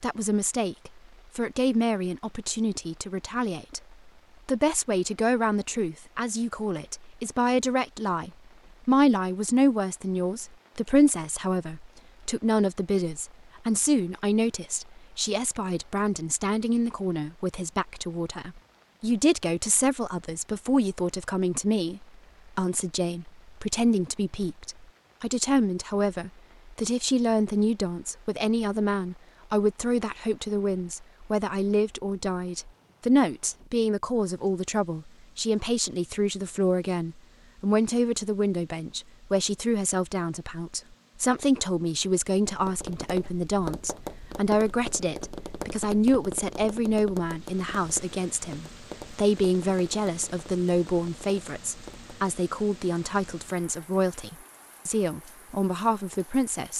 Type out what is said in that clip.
That was a mistake, for it gave Mary an opportunity to retaliate. The best way to go around the truth, as you call it, is by a direct lie. My lie was no worse than yours. The princess, however, took none of the bidders, and soon, I noticed, she espied Brandon standing in the corner with his back toward her. You did go to several others before you thought of coming to me, answered Jane, pretending to be piqued. I determined, however, that if she learned the new dance with any other man, I would throw that hope to the winds, whether I lived or died. The note, being the cause of all the trouble, she impatiently threw to the floor again, and went over to the window bench, where she threw herself down to pout. Something told me she was going to ask him to open the dance, and I regretted it, because I knew it would set every nobleman in the house against him, they being very jealous of the low-born favourites, as they called the untitled friends of royalty. Zeal, on behalf of the princess,